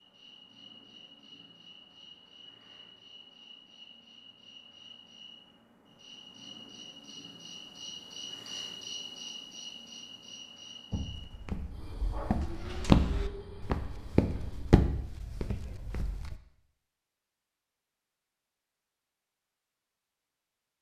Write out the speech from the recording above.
(no speech)